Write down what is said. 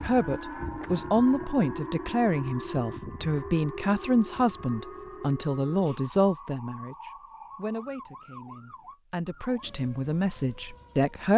Herbert was on the point of declaring himself to have been Catherine's husband until the law dissolved their marriage, when a waiter came in and approached him with a message.